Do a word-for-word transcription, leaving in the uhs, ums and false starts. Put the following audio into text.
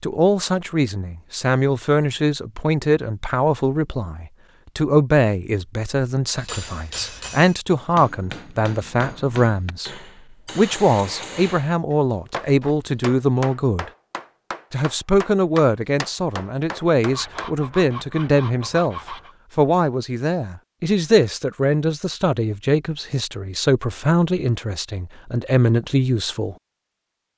To all such reasoning, Samuel furnishes a pointed and powerful reply. To obey is better than sacrifice, and to hearken than the fat of rams. Which was, Abraham or Lot, able to do the more good? To have spoken a word against Sodom and its ways would have been to condemn himself, for why was he there? It is this that renders the study of Jacob's history so profoundly interesting and eminently useful.